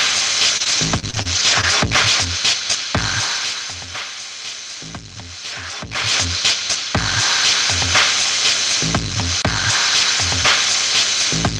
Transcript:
(no speech)